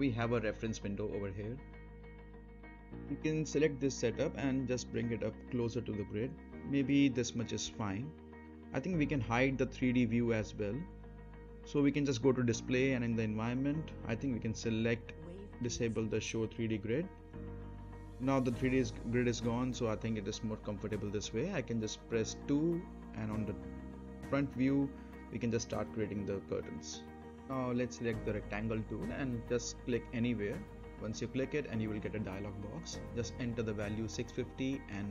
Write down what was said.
we have a reference window over here. You can select this setup and just bring it up closer to the grid. Maybe this much is fine. I think we can hide the 3D view as well. So we can just go to display, and in the environment, I think we can select disable the show 3D grid. Now the 3D grid is gone, so I think it is more comfortable this way. I can just press 2, and on the front view we can just start creating the curtains. Now let's select the rectangle tool and just click anywhere. Once you click it, and you will get a dialog box. Just enter the value 650 and